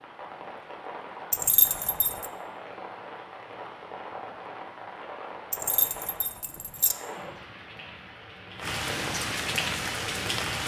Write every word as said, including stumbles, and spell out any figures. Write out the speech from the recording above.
(no speech)